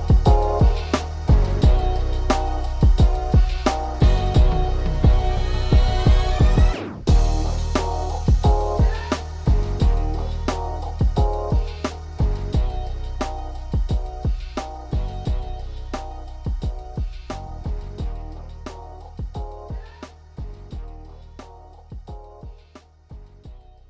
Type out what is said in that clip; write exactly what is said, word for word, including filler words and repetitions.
(no speech)